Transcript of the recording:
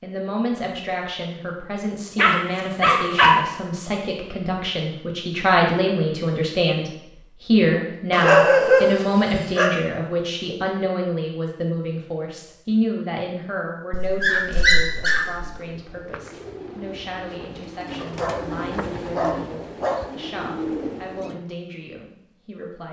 In the moment's abstraction, her presence seemed a manifestation of some psychic conduction which he tried lamely to understand. Here, now, in a moment of danger of which she unknowingly was the moving force, he knew that in her were no dim angles of cross-grained purpose, no shadowy intersections of lines of good and evil. "Pshaw, I won't endanger you," he replied